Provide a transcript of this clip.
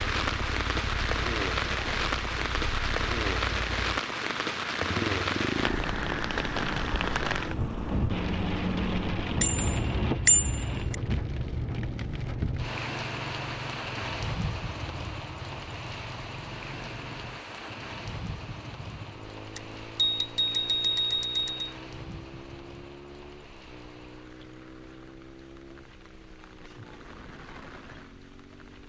(no speech)